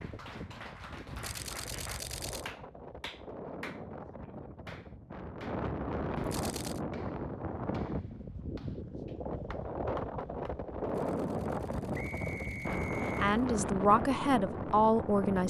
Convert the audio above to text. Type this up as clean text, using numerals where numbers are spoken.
And is the rock ahead of all organized